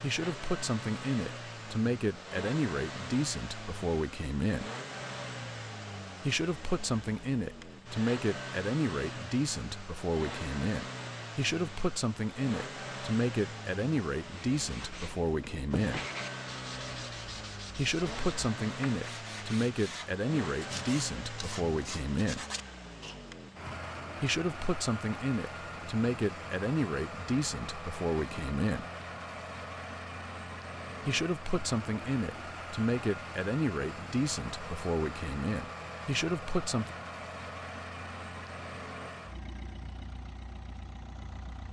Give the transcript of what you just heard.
He should have put something in it to make it, at any rate, decent before we came in. He should have put something in it to make it, at any rate, decent before we came in. He should have put something in it to make it, at any rate, decent before we came in. He should have put something in it to make it, at any rate, decent before we came in. He should have put something in it to make it, at any rate, decent before we came in. He should have put something in it to make it, at any rate, decent before we came in. He should have put something